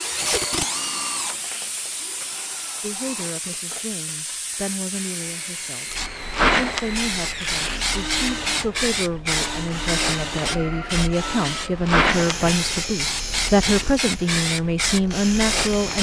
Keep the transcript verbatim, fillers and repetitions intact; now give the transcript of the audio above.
Behavior of Missus Jones, then was Amelia herself. Since they may have perhaps received so favorable an impression of that lady from the account given of her by Mister Booth, that her present demeanour may seem unnatural and